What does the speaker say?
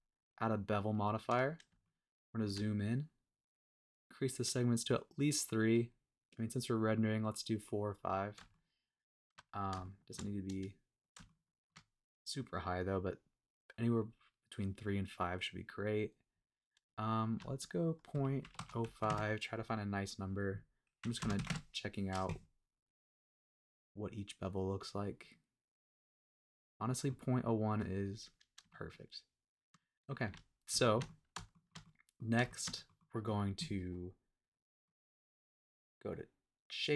add a bevel modifier. We're going to zoom in, increase the segments to at least 3. I mean, since we're rendering, let's do 4 or 5. Doesn't need to be super high though, but anywhere between 3 and 5 should be great. Let's go 0.05, try to find a nice number. I'm just kind of checking out what each bevel looks like. Honestly, 0.01 is perfect. Okay, so next we're going to go to shape.